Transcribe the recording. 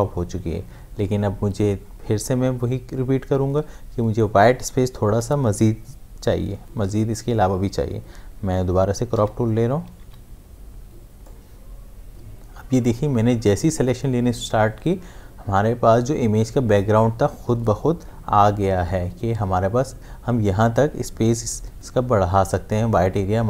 हो चुकी है। लेकिन अब मुझे फिर से मैं वही रिपीट करूँगा कि मुझे वाइट स्पेस थोड़ा सा मज़ीद चाहिए, मज़ीद इसके अलावा भी चाहिए। मैं दोबारा से क्रॉप टूल ले रहा हूँ। अब ये देखिए मैंने जैसी सिलेक्शन लेने स्टार्ट की, हमारे पास जो इमेज का बैकग्राउंड था खुद ब खुद आ गया है कि हमारे पास हम यहाँ तक स्पेस इसका बढ़ा सकते हैं, वाइट एरिया